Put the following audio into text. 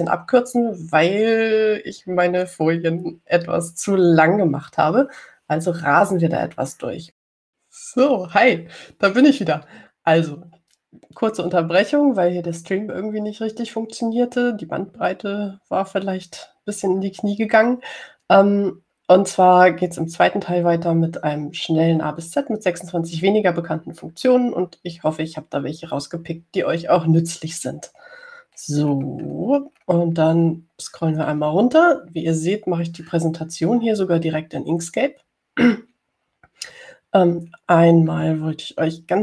abkürzen, weil ich meine Folien etwas zu lang gemacht habe. Also rasen wir da etwas durch. So, hi, da bin ich wieder. Also, kurze Unterbrechung, weil hier der Stream irgendwie nicht richtig funktionierte. Die Bandbreite war vielleicht ein bisschen in die Knie gegangen. Und zwar geht es im zweiten Teil weiter mit einem schnellen A bis Z mit 26 weniger bekannten Funktionen. Und ich hoffe, ich habe da welche rausgepickt, die euch auch nützlich sind. So, und dann scrollen wir einmal runter. Wie ihr seht, mache ich die Präsentation hier sogar direkt in Inkscape. Einmal wollte ich euch ganz